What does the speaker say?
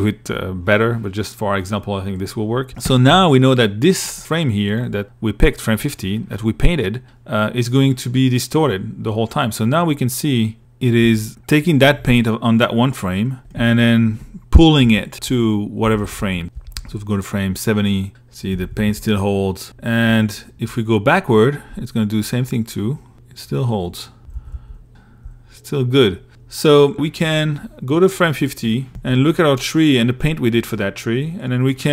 it better, but just for example, I think this will work. So now we know that this frame here that we picked, frame 50, that we painted, is going to be distorted the whole time. So now we can see it is taking that paint on that one frame and then pulling it to whatever frame. So if we go to frame 70, see the paint still holds. And if we go backward, it's going to do the same thing too. It still holds. Still good. So we can go to frame 50 and look at our tree and the paint we did for that tree, and then we can